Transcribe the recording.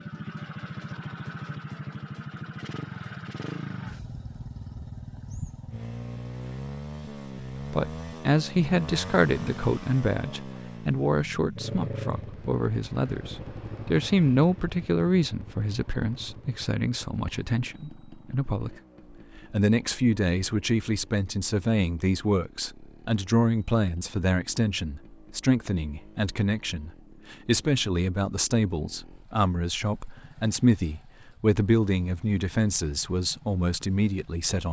But as he had discarded the coat and badge, and wore a short smock frock over his leathers, there seemed no particular reason for his appearance exciting so much attention in the public. And the next few days were chiefly spent in surveying these works and drawing plans for their extension, strengthening and connection, especially about the stables, armourer's shop and smithy, where the building of new defences was almost immediately set on